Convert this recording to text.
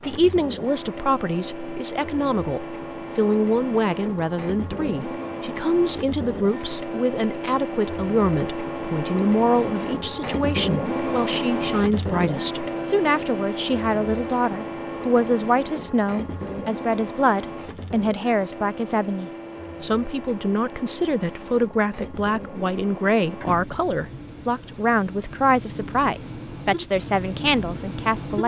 The evening's list of properties is economical, filling one wagon rather than 3. She comes into the groups with an adequate allurement, pointing the moral of each situation while she shines brightest. Soon afterwards she had a little daughter, who was as white as snow, as red as blood, and had hair as black as ebony. Some people do not consider that photographic black, white, and gray are color. Flocked round with cries of surprise, fetched their 7 candles, and cast the